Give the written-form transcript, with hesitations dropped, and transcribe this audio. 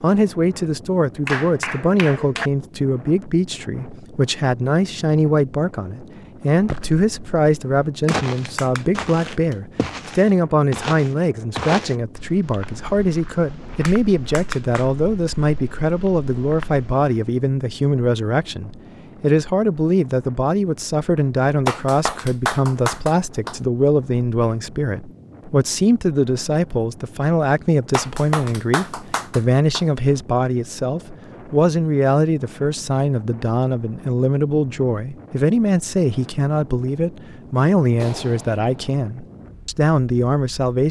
On his way to the store through the woods, the bunny uncle came to a big beech tree, which had nice shiny white bark on it. And, to his surprise, the rabbit gentleman saw a big black bear standing up on his hind legs and scratching at the tree bark as hard as he could. It may be objected that although this might be credible of the glorified body of even the human resurrection, it is hard to believe that the body which suffered and died on the cross could become thus plastic to the will of the indwelling spirit. What seemed to the disciples the final acme of disappointment and grief, the vanishing of his body itself, was in reality the first sign of the dawn of an illimitable joy. If any man say he cannot believe it, my only answer is that I can. Down the arm of salvation